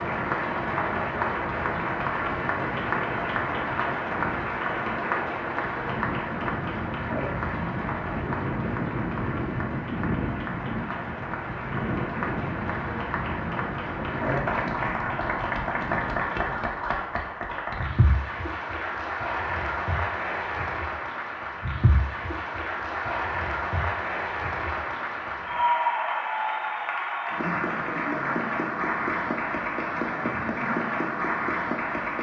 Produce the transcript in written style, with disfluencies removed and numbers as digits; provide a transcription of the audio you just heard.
(no speech)